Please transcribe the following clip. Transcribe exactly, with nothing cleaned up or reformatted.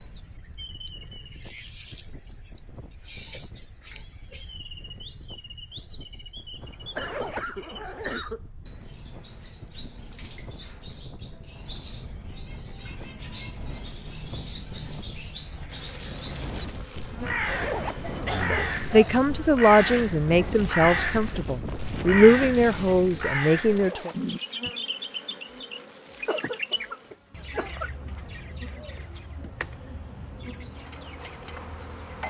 They come to the lodgings and make themselves comfortable, removing their hose and making their toilet.